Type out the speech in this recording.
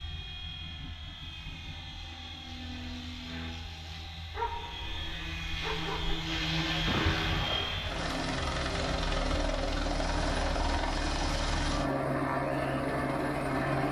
(no speech)